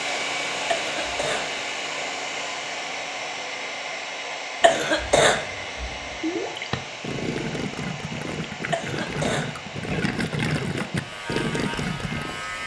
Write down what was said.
(no speech)